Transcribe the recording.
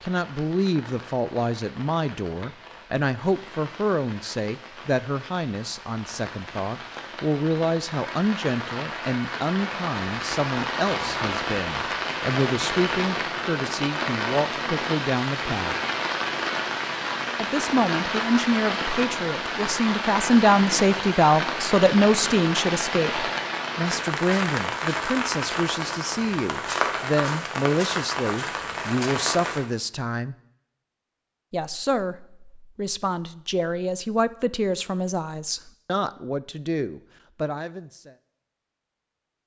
cannot believe the fault lies at my door, and I hope for her own sake that Her Highness, on second thought, will realize how ungentle and unkind someone else has been, and with a sweeping courtesy he walked quickly down the path. At this moment, the engineer of the Patriot was seen to fasten down the safety valve so that no steam should escape. "Master Brandon, the princess wishes to see you." Then, maliciously, "You will suffer this time." "Yes, sir," responded Jerry as he wiped the tears from his eyes. "Not what to do, but Ivan said..."